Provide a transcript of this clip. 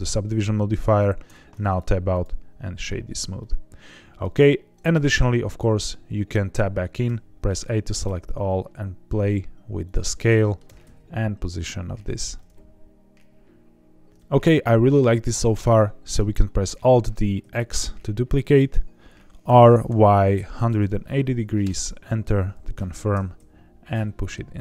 the subdivision modifier, now tab out and shade is smooth. Okay, and additionally, of course, you can tab back in, press A to select all and play with the scale and position of this. Okay, I really like this so far, so we can press Alt D X to duplicate, R, Y, 180 degrees, enter to confirm and push it in.